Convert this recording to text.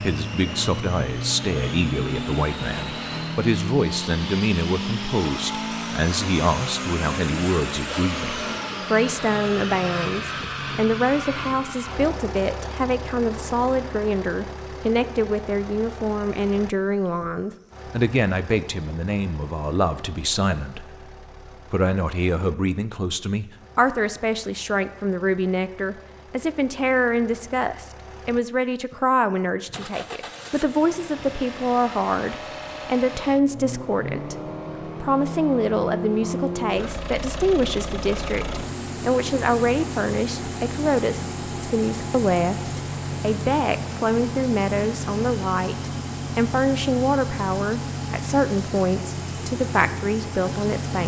His big soft eyes stared eagerly at the white man, but his voice and demeanor were composed as he asked without any words of greeting. Greystone abounds, and the rows of houses built of it have a kind of solid grandeur connected with their uniform and enduring lines. And again I begged him in the name of our love to be silent. Could I not hear her breathing close to me? Arthur especially shrank from the ruby nectar, as if in terror and disgust, and was ready to cry when urged to take it. But the voices of the people are hard, and their tones discordant, promising little of the musical taste that distinguishes the district, and which has already furnished a Carrodus to the musical left, a beck flowing through meadows on the right, and furnishing water power at certain points to the factories built on its banks.